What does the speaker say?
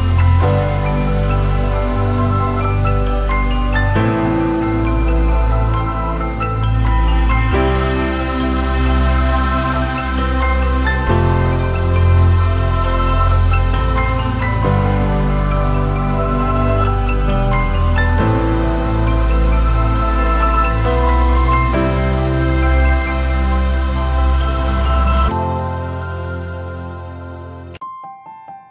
(no speech)